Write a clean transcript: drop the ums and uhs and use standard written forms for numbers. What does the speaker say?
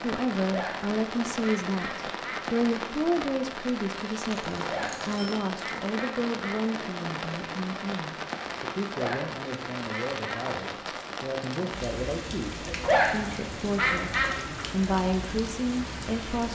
However, all I can say is that during the 4 days previous to the settlement, I lost all the gold won from them in the game. The people won't understand the world without it, so I can just get what I keep. Keep it fortress, and by increasing it